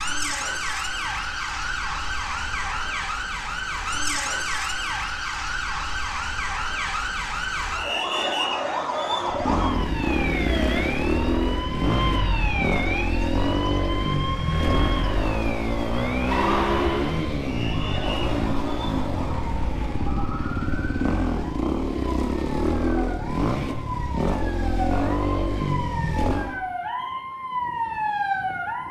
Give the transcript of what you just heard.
(no speech)